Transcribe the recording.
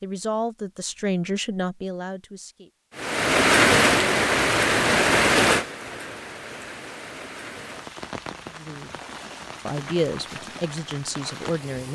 They resolved that the stranger should not be allowed to escape. Ideas with exigencies of ordinary